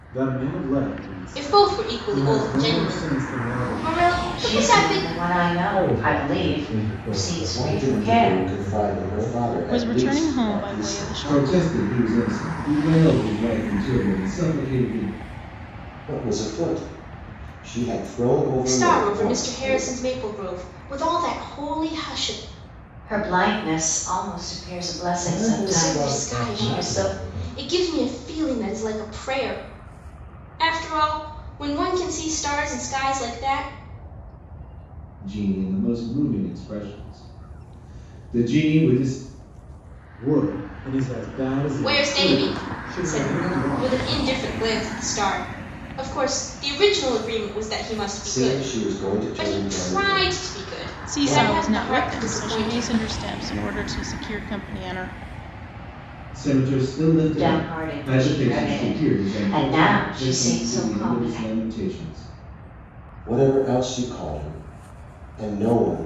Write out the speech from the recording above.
If both were equally old and genuine. Morel, look what's happened. The one I know, I believe, recedes free from care. Was returning home by way of the shore. Protested he was innocent. He wailed his wife and children and supplicated. What was afoot? She had thrown over the star over Mr. Harrison's maple grove, with all that holy hushing. Her blindness almost appears a blessing sometimes. It gives me a feeling that is like a prayer. After all, when one can see stars and skies like that. Genie in the most moving expressions. The genie with his word, and he's as bad as "Where's Davy?" said Marilla, with an indifferent glance at the star. Of course, the original agreement was that he must be good, but he tried to be good. Seesaw was not with them, so she hastened her steps in order to secure company on her. Senator still lived downhearted, and now she seemed so confident. Whatever else you called her, and no one